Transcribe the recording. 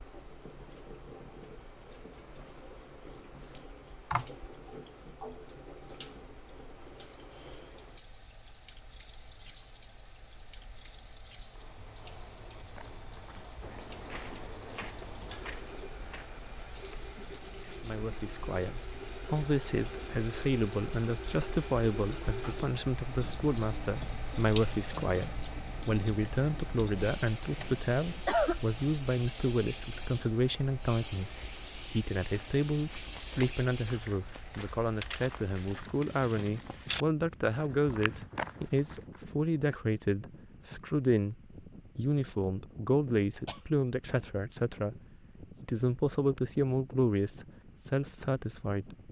My work is quiet. All this is as saleable and as justifiable as the punishment of the schoolmaster. My work is quiet. When he returned to Florida and took the tale was used by Mr. Willis with consideration and kindness. Eaten at his table, sleeping under his roof. The colonist said to him with cool irony, "Well, doctor, how goes it?" He is fully decorated, screwed in, uniformed, gold-laced, plumed, etc., etc. It is impossible to see a more glorious, self-satisfied,